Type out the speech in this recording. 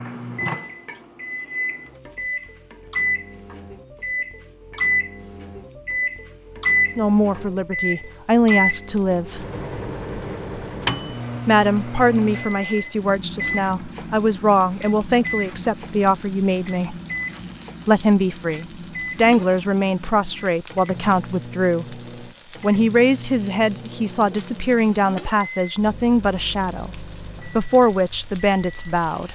No more for liberty. I only ask to live. Madam, pardon me for my hasty words just now. I was wrong, and will thankfully accept the offer you made me. Let him be free. Danglars remained prostrate while the Count withdrew. When he raised his head, he saw disappearing down the passage nothing but a shadow, before which the bandits bowed.